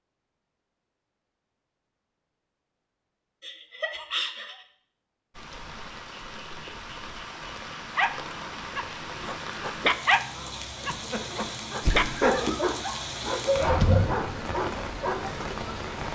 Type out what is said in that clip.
(no speech)